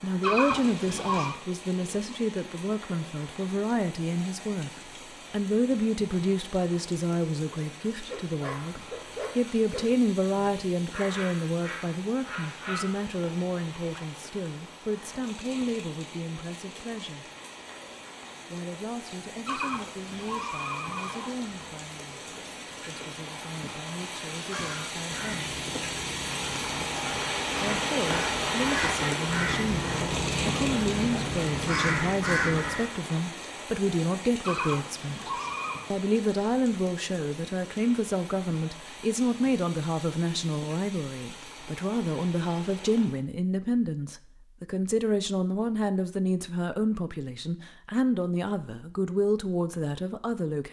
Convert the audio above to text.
Now the origin of this art was the necessity that the workman felt for variety in his work, and though the beauty produced by this desire was a great gift to the world, yet the obtaining variety and pleasure in the work by the workman was a matter of more importance still, for it stamped all labour with the impress of pleasure, while at last everything that was made by him was adorned by him, just as everything made by nature was adorned by him. Therefore, delicacy in machinery are commonly used words which implies what we expect of them, but we do not get what we expect. I believe that Ireland will show that our claim for self-government is not made on behalf of national rivalry, but rather on behalf of genuine independence, the consideration on the one hand of the needs of her own population, and on the other, goodwill towards that of other localities.